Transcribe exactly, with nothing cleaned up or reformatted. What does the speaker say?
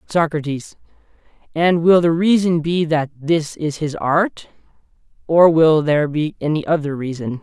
Socrates. And will the reason be that this is his art? Or will there be any other reason?